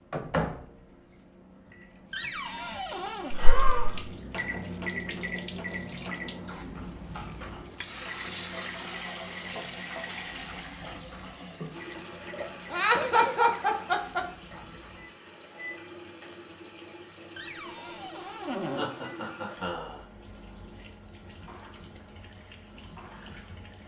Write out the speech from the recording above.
(no speech)